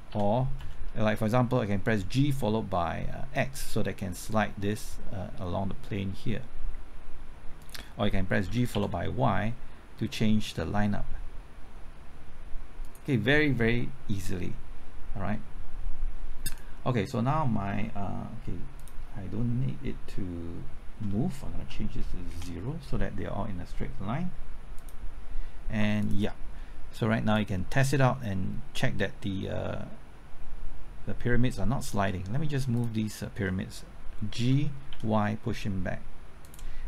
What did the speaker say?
or like for example, I can press G followed by X, so that I can slide this along the plane here. Or you can press G followed by Y to change the lineup. Okay, very easily. All right. Okay, so now my okay, I don't need it to move. I'm going to change this to 0 so that they're all in a straight line. And yeah, so right now you can test it out and check that the pyramids are not sliding. Let me just move these pyramids. G, Y, push him back.